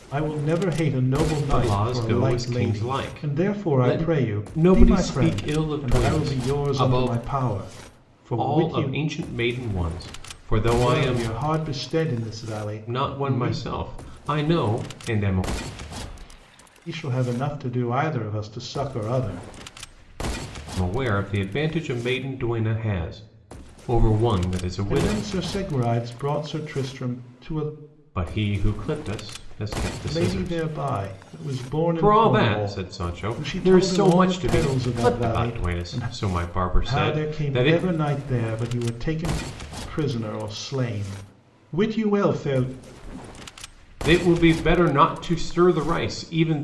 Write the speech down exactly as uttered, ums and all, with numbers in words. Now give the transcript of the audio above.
I will never hate a noble knight for a light lady, like. and therefore Let I pray you, nobody be my speak friend, ill of and I will be yours under my power. For all of ancient maiden ones, for though I am your hard bestead in this valley, not one myself, I know and am. We shall have enough to do either of us to succor other. I'm aware of the advantage a maiden duenna has over one that is a widow. And then Sir Segwarides brought Sir Tristram to a. But he who clipped us has kept the scissors. Lady thereby, that was born in For all Cornwall, that, said Sancho, there is so much to be clipped about duennas, so my barber said. How there came that never it... knight there, but you were taken prisoner or slain. Wit you well, fair. It will be better not to stir the rice, even